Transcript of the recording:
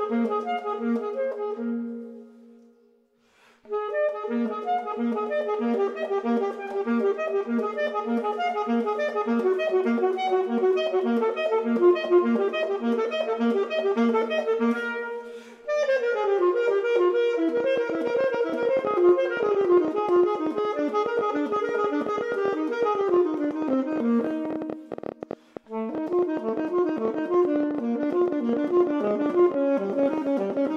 (no speech)